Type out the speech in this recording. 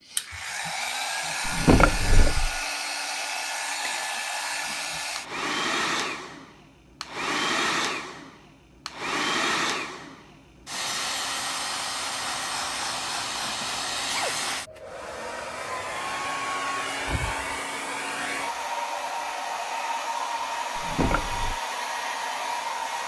(no speech)